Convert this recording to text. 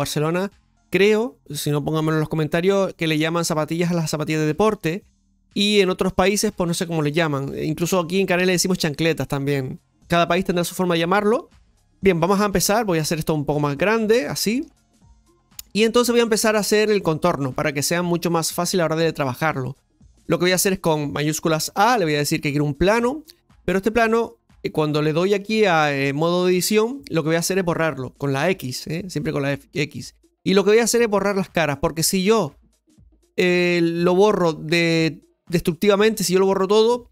Barcelona, creo, si no pónganmelo en los comentarios, que le llaman zapatillas a las zapatillas de deporte. Y en otros países, pues no sé cómo le llaman. Incluso aquí en Canarias le decimos chancletas también. Cada país tendrá su forma de llamarlo. Bien, vamos a empezar. Voy a hacer esto un poco más grande, así. Y entonces voy a empezar a hacer el contorno para que sea mucho más fácil a la hora de trabajarlo. Lo que voy a hacer es con mayúsculas A, le voy a decir que quiero un plano. Pero este plano, cuando le doy aquí a modo de edición, lo que voy a hacer es borrarlo con la X, siempre con la X. Y lo que voy a hacer es borrar las caras, porque si yo lo borro destructivamente, si yo lo borro todo,